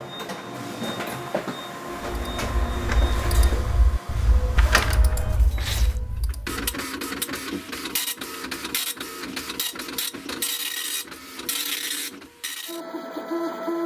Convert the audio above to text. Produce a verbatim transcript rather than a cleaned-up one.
(no speech)